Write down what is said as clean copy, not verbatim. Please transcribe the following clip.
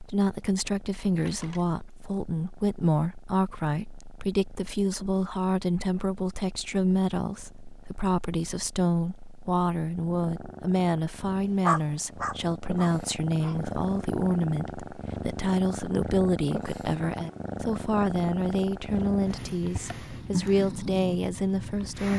Do not the constructive fingers of Watt, Fulton, Whitmore, Arkwright predict the fusible, hard, and temperable texture of metals, the properties of stone, water, and wood? A man of fine manners shall pronounce your name with all the ornament that titles of nobility could ever add. So far, then, are they eternal entities, as real today as in the first order.